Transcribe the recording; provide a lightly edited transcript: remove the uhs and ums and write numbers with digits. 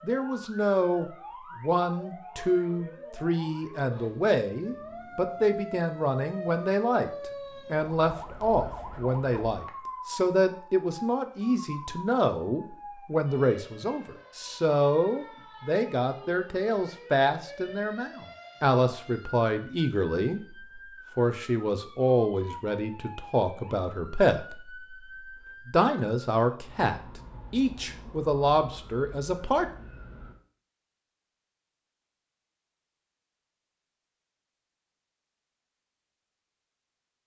There was no 1, 2, 3, and away, but they began running when they liked, and left off when they liked, so that it was not easy to know when the race was over. So they got their tails fast in their mouths. Alice replied eagerly, for she was always ready to talk about her pet. "Dinah's our cat, each with a lobster as a partner."